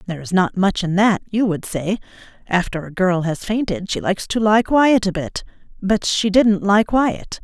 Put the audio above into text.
There is not much in that, you would say. After a girl has fainted, she likes to lie quiet a bit. But she didn't lie quiet.